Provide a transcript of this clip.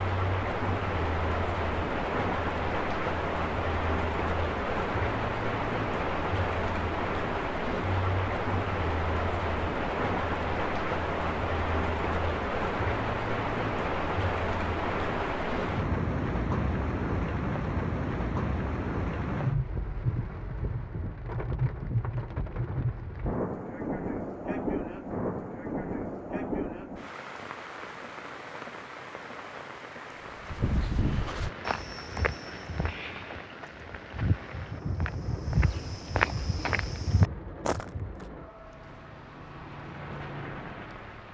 (no speech)